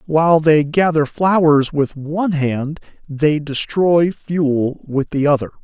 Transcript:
While they gather flowers with one hand, they destroy fuel with the other.